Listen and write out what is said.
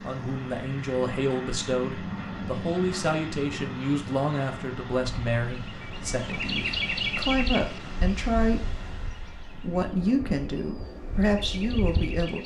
on whom the angel hail bestowed, the holy salutation used long after to blessed Mary, second Eve. Climb up and try what you can do. Perhaps you will be able